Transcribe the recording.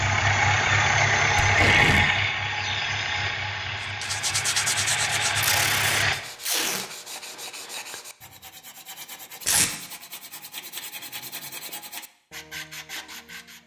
(no speech)